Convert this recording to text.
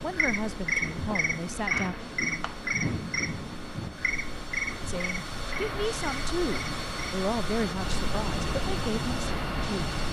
When her husband came home and they sat down, saying, "Give me some too," they were all very much surprised, but they gave him some too.